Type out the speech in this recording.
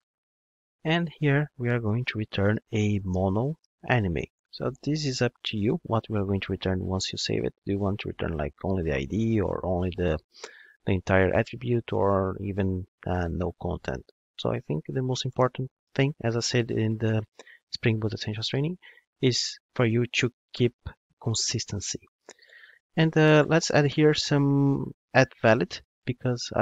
And here we are going to return a mono anime. So this is up to you what we are going to return once you save it. Do you want to return like only the ID or only the entire attribute or even no content? So I think the most important thing, as I said in the Spring Boot Essentials training, is for you to keep consistency. And let's add here some add valid, because